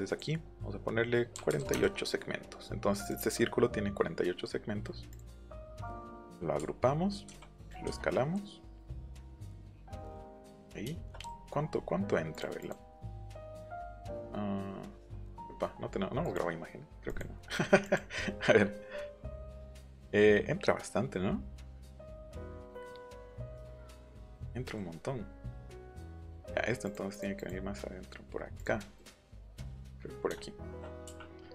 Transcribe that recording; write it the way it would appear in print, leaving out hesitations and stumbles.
Entonces aquí vamos a ponerle 48 segmentos. Entonces este círculo tiene 48 segmentos. Lo agrupamos, lo escalamos. Ahí. ¿Cuánto entra? A verla. No grabo imagen, creo que no. A ver. Entra bastante, ¿no? Entra un montón. Ya, esto entonces tiene que venir más adentro, por acá. Creo que por aquí.